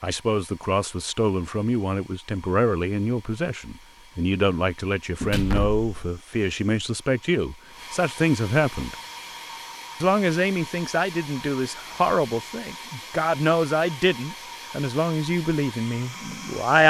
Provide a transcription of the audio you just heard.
I suppose the cross was stolen from you while it was temporarily in your possession, and you don't like to let your friend know for fear she may suspect you. Such things have happened. As long as Amy thinks I didn't do this horrible thing, God knows I didn't, and as long as you believe in me, why,